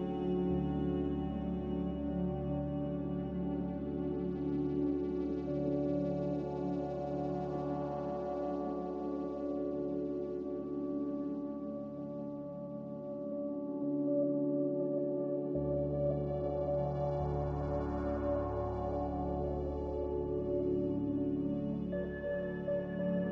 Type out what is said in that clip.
(no speech)